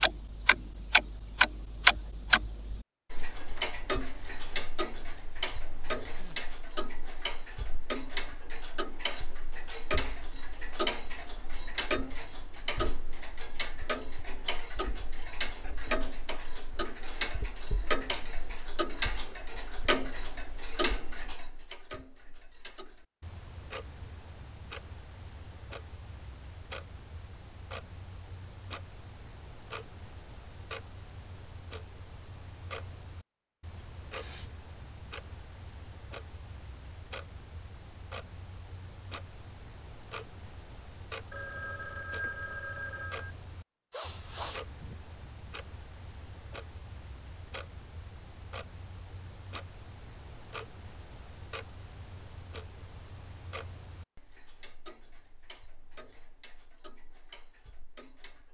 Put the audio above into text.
(no speech)